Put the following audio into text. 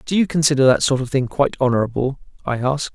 Do you consider that sort of thing quite honourable? I asked.